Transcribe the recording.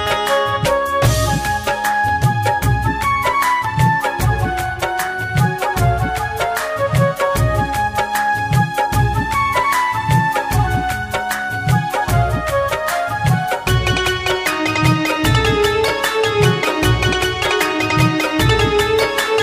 (no speech)